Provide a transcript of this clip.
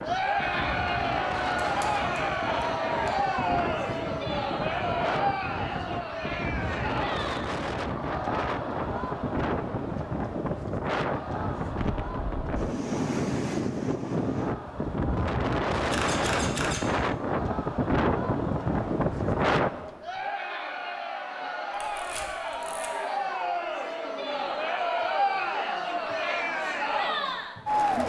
(no speech)